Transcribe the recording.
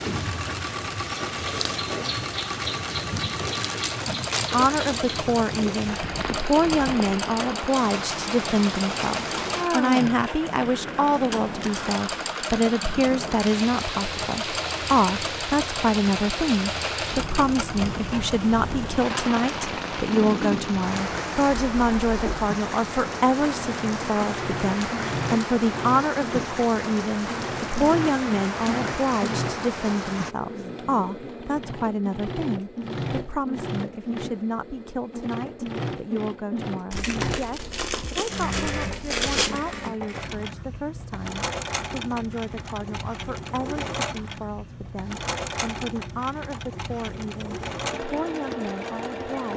Honor of the corps even. The poor young men all obliged to defend themselves. When I am happy, I wish all the world to be so, but it appears that is not possible. Ah, that's quite another thing. But promise me, if you should not be killed tonight, that you will go tomorrow. Guards of Monsieur the Cardinal are forever seeking quarrels with them, and for the honor of the corps even, the poor young men are obliged to defend themselves. Ah, that's quite another thing. But promise me, if you should not be killed tonight, that you will go tomorrow. Yes, but I thought perhaps you had worn out all your courage the first time. Because Monsieur the Cardinal are forever seeking quarrels with them, and for the honor of the corps even, the poor young men are obliged